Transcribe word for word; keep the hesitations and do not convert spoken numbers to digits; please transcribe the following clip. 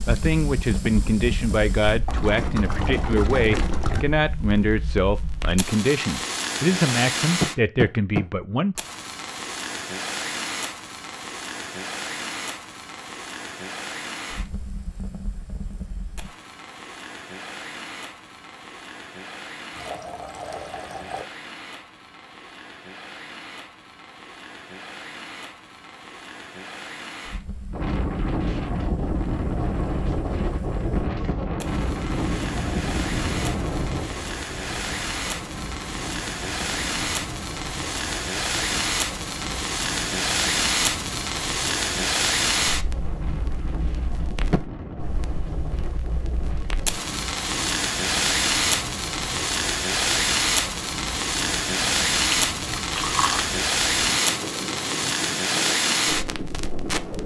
A thing which has been conditioned by God to act in a particular way cannot render itself unconditioned. It is a maxim that there can be but one